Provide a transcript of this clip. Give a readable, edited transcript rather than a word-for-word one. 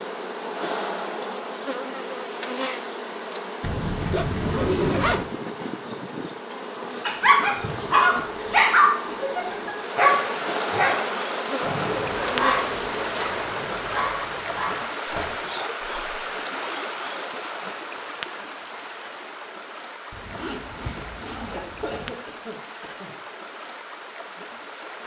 (no speech)